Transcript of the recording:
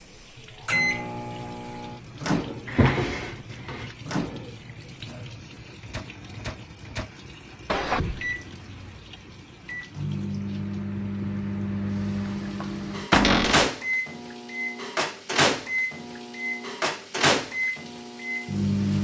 (no speech)